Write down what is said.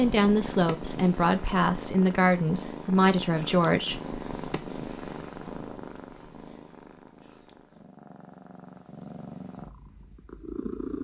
down the slopes and broad paths in the gardens reminded her of George.